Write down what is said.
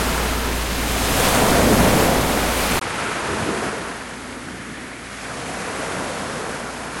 (no speech)